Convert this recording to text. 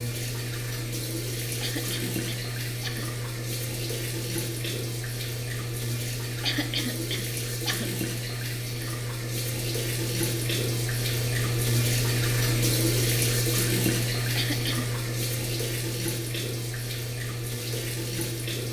(no speech)